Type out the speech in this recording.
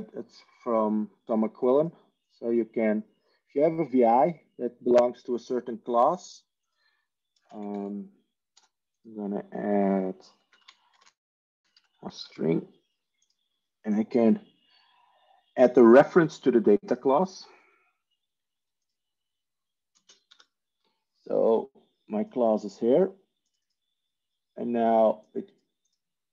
It's from Tom McQuillan. So you can, if you have a VI that belongs to a certain class, I'm gonna add a string, and I can add the reference to the data class. So my class is here, and now